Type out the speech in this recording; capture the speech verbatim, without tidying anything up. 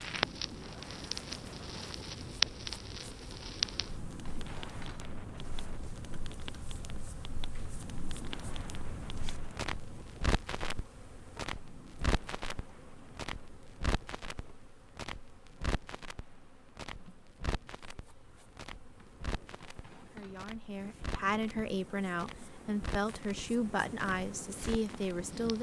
Hair, patted her apron out, and felt her shoe button eyes to see if they were still there.